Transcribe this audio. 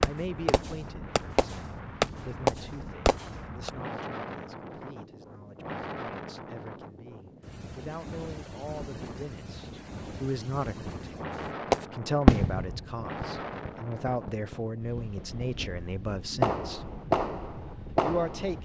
I may be acquainted, he said, with my toothache, and this knowledge may be as complete as knowledge by experience ever can be, without knowing all that the dentist, who is not acquainted with it, can tell me about its cause, and without therefore knowing its nature in the above sense. "You are taken